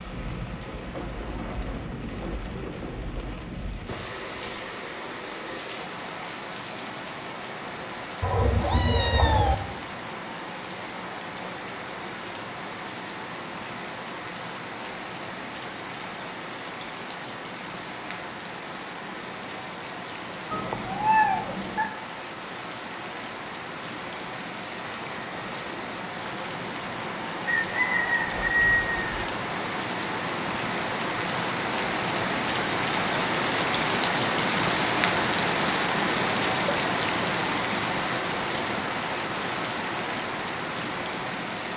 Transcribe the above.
(no speech)